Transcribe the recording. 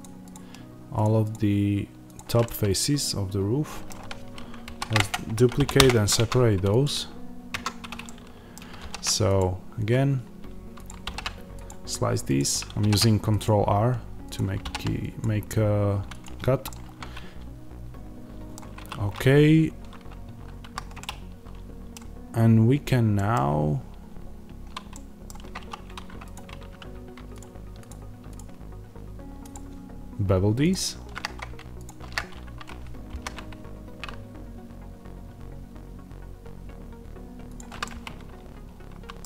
all of the top faces of the roof. Let's duplicate and separate those. So again, slice these. I'm using Ctrl R to make a cut. Okay, and we can now bevel these.